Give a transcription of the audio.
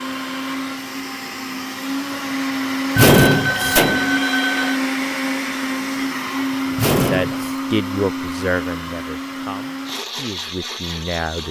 That skid you're preserving never come. He is with you now,